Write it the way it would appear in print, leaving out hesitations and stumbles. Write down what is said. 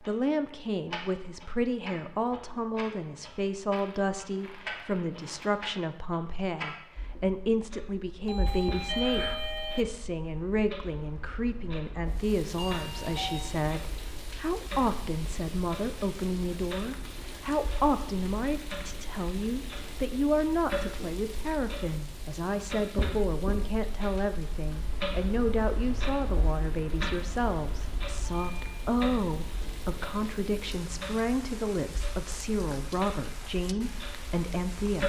The lamb came with his pretty hair all tumbled and his face all dusty from the destruction of Pompeii, and instantly became a baby snake, hissing and wriggling and creeping in Anthea's arms as she said, "How often," said Mother, opening the door, "how often am I to tell you that you are not to play with paraffin? As I said before, one can't tell everything, and no doubt you saw the water babies yourselves." A soft "oh" of contradiction sprang to the lips of Cyril, Robert, Jane, and Anthea.